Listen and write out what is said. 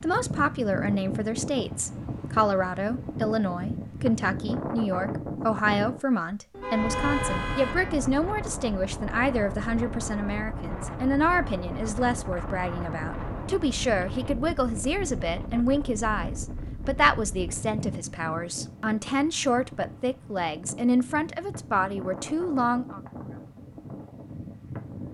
The most popular are named for their states: Colorado, Illinois, Kentucky, New York, Ohio, Vermont, and Wisconsin. Yet brick is no more distinguished than either of the 100% Americans, and in our opinion is less worth bragging about. To be sure, he could wiggle his ears a bit and wink his eyes, but that was the extent of his powers. On 10 short but thick legs, and in front of its body were 2 long